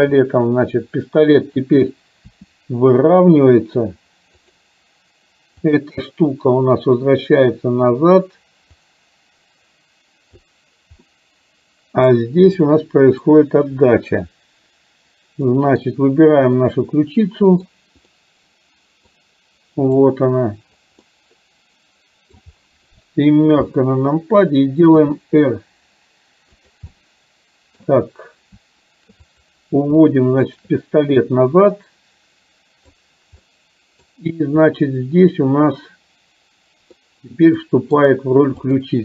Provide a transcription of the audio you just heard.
пистолетом, значит, пистолет теперь выравнивается. Эта штука у нас возвращается назад. А здесь у нас происходит отдача. Значит, выбираем нашу ключицу. Вот она. Семерка на нампаде и делаем R. Так. Уводим, значит, пистолет назад. И, значит, здесь у нас теперь вступает в роль ключицы.